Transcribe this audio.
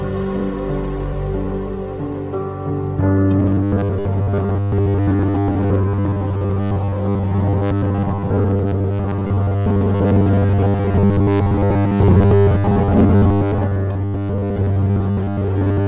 (no speech)